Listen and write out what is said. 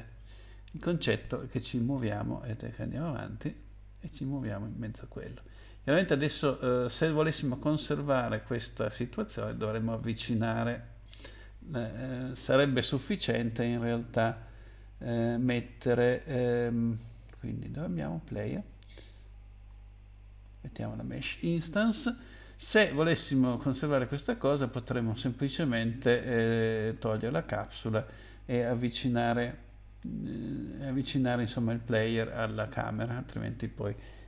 Il concetto è che ci muoviamo, vedete che andiamo avanti e ci muoviamo in mezzo a quello. Chiaramente adesso se volessimo conservare questa situazione dovremmo avvicinare, sarebbe sufficiente in realtà mettere, quindi dove abbiamo player, mettiamo la mesh instance. Se volessimo conservare questa cosa potremmo semplicemente togliere la capsula e avvicinare insomma il player alla camera, altrimenti poi